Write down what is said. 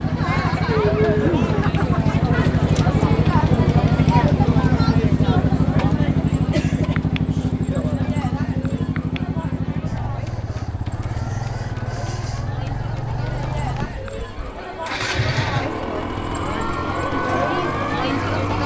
(no speech)